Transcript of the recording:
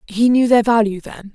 He knew their value then.